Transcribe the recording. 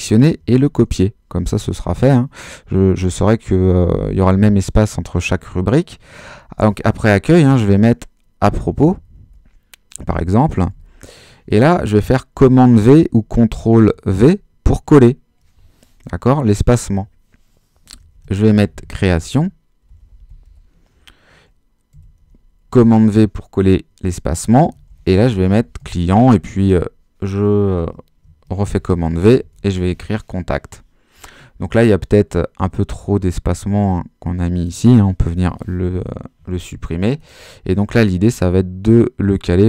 et le copier. Comme ça, ce sera fait. Hein. Je saurai que y aura le même espace entre chaque rubrique. Donc après accueil, hein, je vais mettre à propos, par exemple. Et là, je vais faire commande V ou CTRL V pour coller. D'accord, l'espacement. Je vais mettre création. Commande V pour coller l'espacement. Et là, je vais mettre client. Et puis, je refais commande V et je vais écrire contact. Donc là, il y a peut-être un peu trop d'espacement qu'on a mis ici. On peut venir le supprimer. Et donc là, l'idée, ça va être de le caler